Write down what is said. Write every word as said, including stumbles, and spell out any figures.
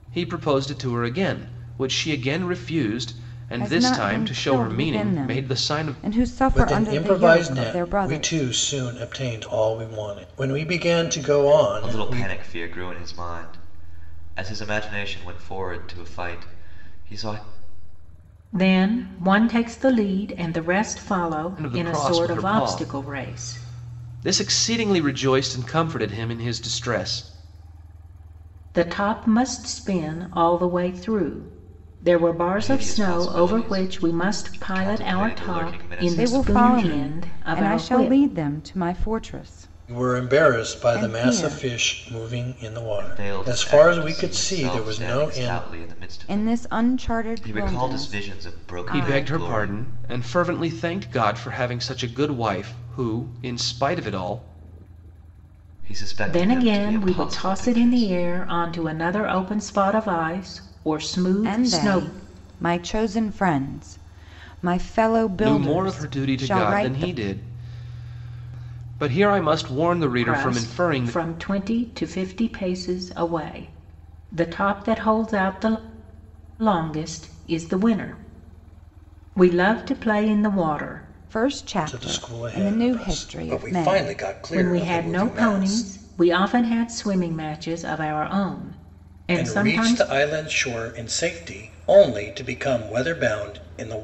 He proposed it to her again, which she again refused, and this time, to show her meaning, made the sign of... And who suffer With an under improvised the yoke of their we too soon obtained all we wanted. When we began to go on... A little we... panic fear grew in his mind. As his imagination went forward to a fight, he saw... Then one takes the lead and the rest follow in a sort of obstacle race. This exceedingly rejoiced and comforted him in his distress. The top must spin all the way through. There were bars of snow over which we must pilot our top in the spoon end of and our I shall whip. lead them to my fortress. We were embarrassed by and the mass here, of fish moving in the water. As far as we could see, there was no end. In, in this uncharted he recalled his visions of broken. He begged her glory. pardon and fervently thanked God for having such a good wife, who, in spite of it all, he suspected then again we would toss it in the air onto another open spot of ice or smooth and snow. They, my chosen friends, my fellow builders, knew more of her duty to God than he did. But here I must warn the reader from inferring that from twenty to fifty paces away, the top that holds out the longest is the winner. We love to play in the water. First chapter the in the new history of men. Finally got clear when we had no ponies, mouse. we often had swimming matches of our own, and, and sometimes reached the island shore in safety, only to become weather-bound in the